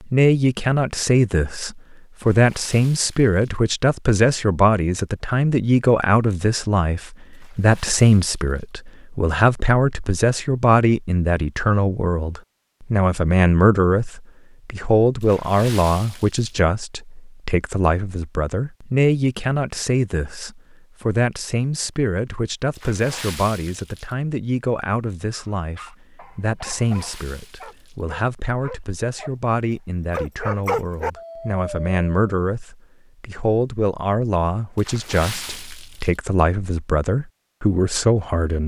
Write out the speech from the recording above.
Nay, ye cannot say this, for that same Spirit which doth possess your bodies at the time that ye go out of this life, that same Spirit will have power to possess your body in that eternal world. Now if a man murdereth, behold, will our law, which is just, take the life of his brother? Nay, ye cannot say this, for that same Spirit which doth possess your bodies at the time that ye go out of this life, that same Spirit will have power to possess your body in that eternal world. Now if a man murdereth, behold, will our law, which is just, take the life of his brother, who were so hardened?